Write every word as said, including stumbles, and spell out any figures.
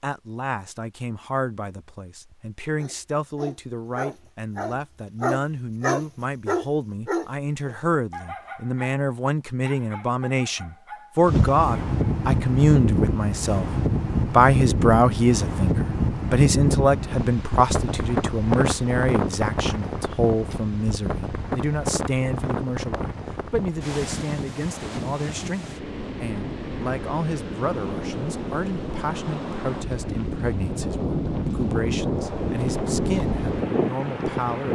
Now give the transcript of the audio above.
At last I came hard by the place, and peering stealthily to the right and left that none who knew might behold me, I entered hurriedly, in the manner of one committing an abomination. For God, I communed with myself. By his brow he is a thinker, but his intellect had been prostituted to a mercenary exaction of toll from misery. They do not stand for the commercial life, but neither do they stand against it in all their strength. And, like all his brother Russians, ardent, passionate protest impregnates his work, lucubrations, and his skin had a normal pallor